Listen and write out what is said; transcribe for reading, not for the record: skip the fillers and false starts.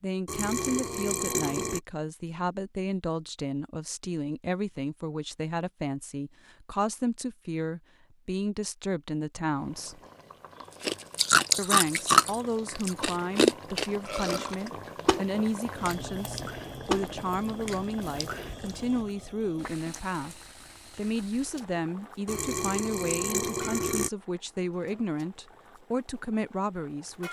They encamped in the fields at night because the habit they indulged in of stealing everything for which they had a fancy caused them to fear being disturbed in the towns. The ranks, all those whom crime, the fear of punishment, an uneasy conscience, or the charm of a roaming life continually threw in their path. They made use of them either to find their way into countries of which they were ignorant, or to commit robberies which